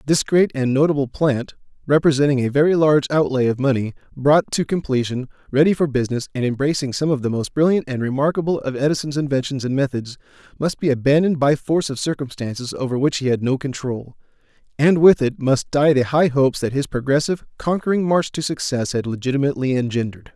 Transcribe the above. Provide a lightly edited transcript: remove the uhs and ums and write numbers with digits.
This great and notable plant, representing a very large outlay of money, brought to completion, ready for business, and embracing some of the most brilliant and remarkable of Edison's inventions and methods, must be abandoned by force of circumstances over which he had no control. And with it must die the high hopes that his progressive, conquering march to success had legitimately engendered.